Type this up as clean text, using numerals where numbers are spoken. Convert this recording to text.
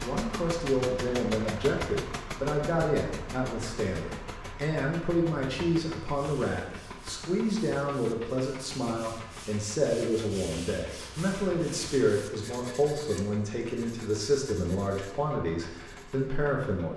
Well, of course, the old gentleman objected, but I got in, notwithstanding, and, putting my cheese upon the rack, squeezed down with a pleasant smile and said it was a warm day. Methylated spirit is more wholesome when taken into the system in large quantities than paraffin oil.